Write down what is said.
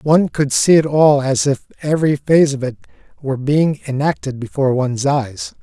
One could see it all as if every phase of it were being enacted before one's eyes.